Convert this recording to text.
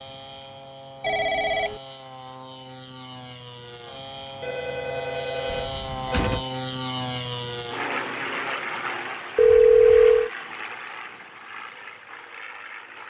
(no speech)